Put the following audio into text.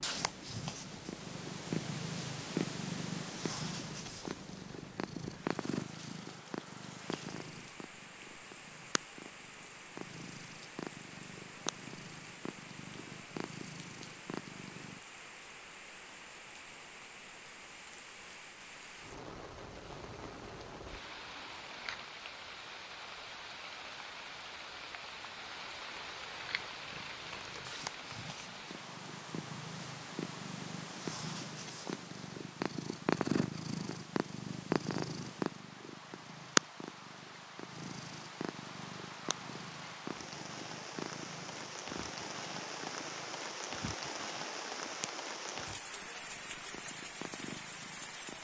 (no speech)